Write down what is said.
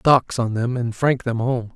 stocks on them and frank them home.